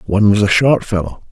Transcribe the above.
One was a short fellow,